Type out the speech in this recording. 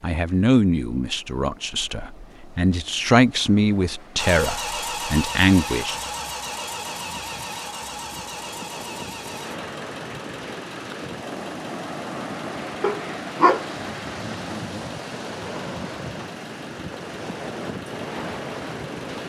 I have known you, Mr. Rochester, and it strikes me with terror and anguish.